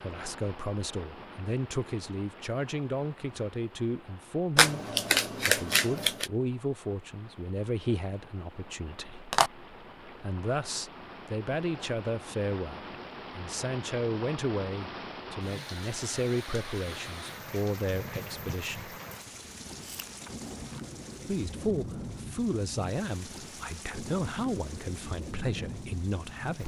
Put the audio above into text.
Velasco promised all, and then took his leave, charging Don Quixote to inform him of his good or evil fortunes whenever he had an opportunity. And thus they bade each other farewell, and Sancho went away to make the necessary preparations for their expedition. Pleased, for fool as I am, I don't know how one can find pleasure in not having.